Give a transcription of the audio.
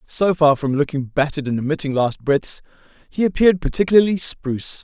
So far from looking battered and emitting last breaths, he appeared particularly spruce.